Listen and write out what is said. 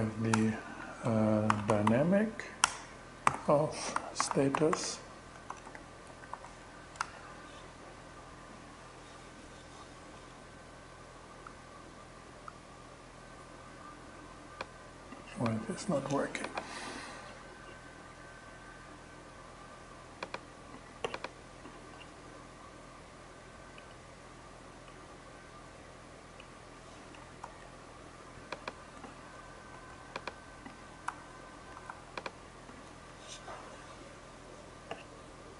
the dynamic of status. Well, it's not working.